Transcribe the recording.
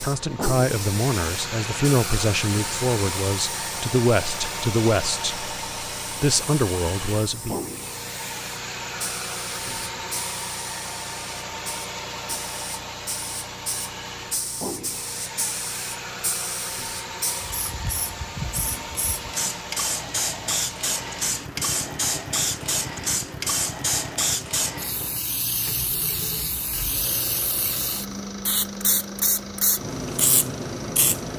constant cry of the mourners as the funeral procession moved forward was, "To the west, to the west." This underworld was